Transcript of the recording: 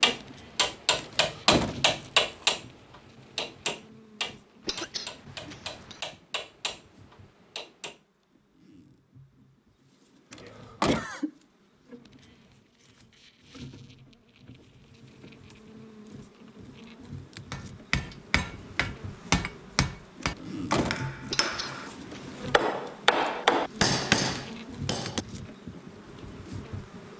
(no speech)